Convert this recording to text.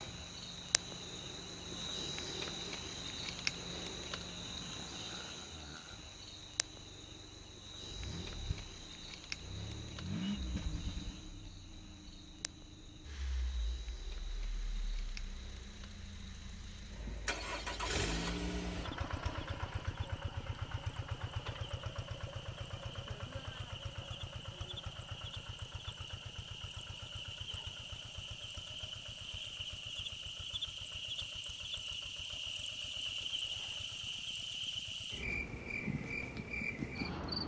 (no speech)